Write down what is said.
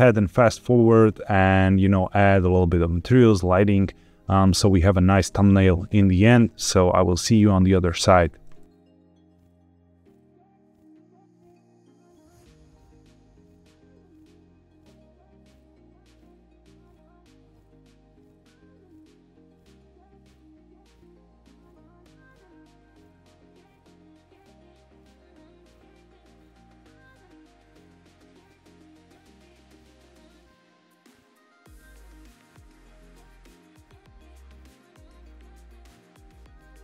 ahead and fast forward and, you know, add a little bit of materials, lighting, so we have a nice thumbnail in the end. So I will see you on the other side.